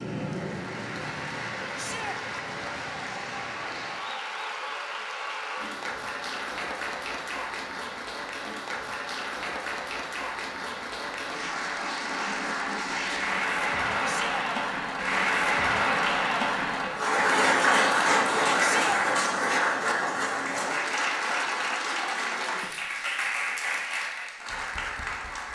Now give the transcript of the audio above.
(no speech)